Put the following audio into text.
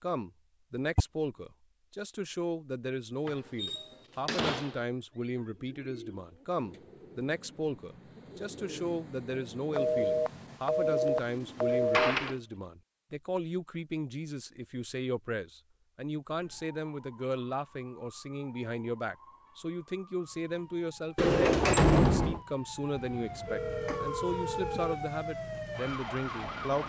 Come, the next polka. Just to show that there is no ill feeling. Half a dozen times William repeated his demand. Come, the next polka. Just to show that there is no ill feeling. Half a dozen times William repeated his demand. They call you creeping Jesus if you say your prayers, and you can't say them with a girl laughing or singing behind your back. So you think you'll say them to yourself instead? Sleep comes sooner than you expect, and so you slips out of the habit. Then the drinking.